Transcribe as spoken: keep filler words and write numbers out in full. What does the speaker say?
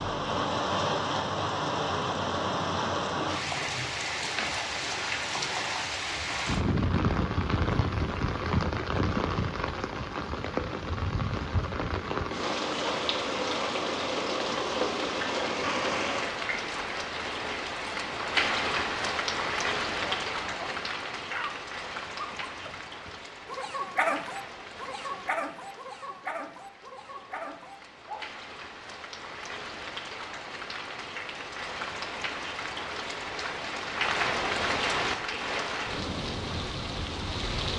(no speech)